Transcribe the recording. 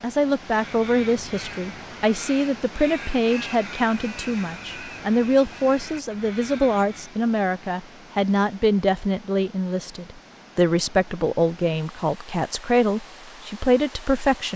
As I look back over this history, I see that the printed page had counted too much, and the real forces of the visible arts in America had not been definitely enlisted. The respectable old game called cat's cradle, she played it to perfection.